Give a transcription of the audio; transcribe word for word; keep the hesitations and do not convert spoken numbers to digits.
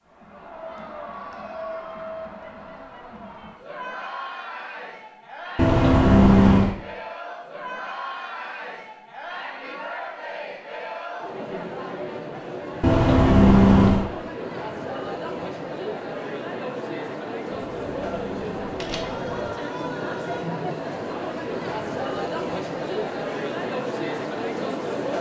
(no speech)